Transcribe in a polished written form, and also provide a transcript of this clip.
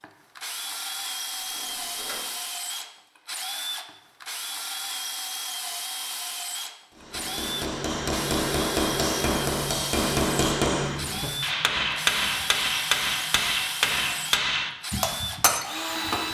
(no speech)